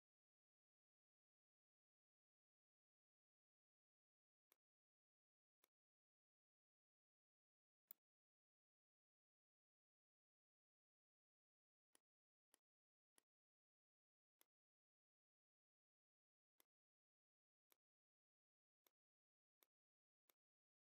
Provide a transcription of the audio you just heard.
(no speech)